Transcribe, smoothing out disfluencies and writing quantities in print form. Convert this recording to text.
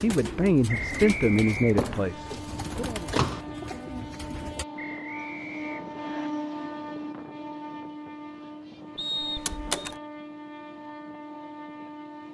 He would fain have spent them in his native place.